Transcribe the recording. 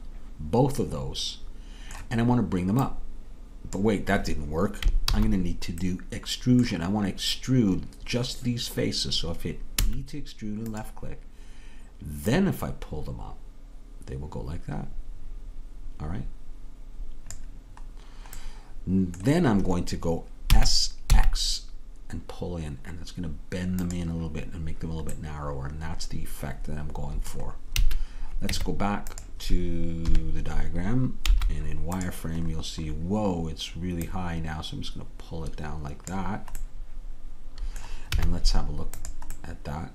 both of those, and I want to bring them up. But wait, that didn't work. I'm going to need to do extrusion. I want to extrude just these faces. So if I hit E to extrude and left click, then if I pull them up, they will go like that. All right. Then I'm going to go SX and pull in, and it's going to bend them in a little bit and make them a little bit narrower, and that's the effect that I'm going for. Let's go back to the diagram, and in wireframe you'll see, whoa, it's really high now, so I'm just going to pull it down like that, and let's have a look at that.